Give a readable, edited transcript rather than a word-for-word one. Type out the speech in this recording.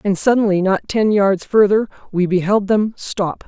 And suddenly, not 10 yards further, we beheld them stop.